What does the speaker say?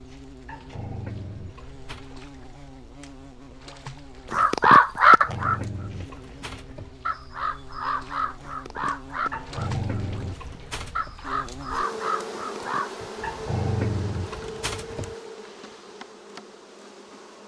(no speech)